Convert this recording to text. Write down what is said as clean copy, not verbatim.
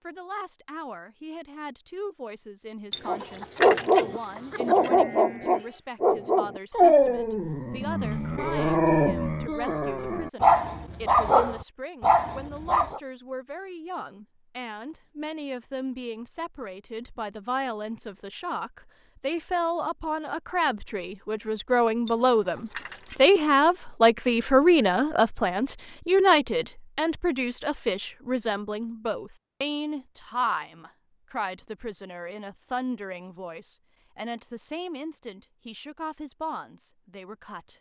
For the last hour he had had two voices in his conscience, one enjoining him to respect his father's testament, the other crying to him to rescue the prisoner. It was in the spring, when the lobsters were very young, and, many of them being separated by the violence of the shock, they fell upon a crab tree which was growing below them. They have, like the farina of plants, united and produced a fish resembling both. "Gain time!" cried the prisoner in a thundering voice, and at the same instant he shook off his bonds. They were cut.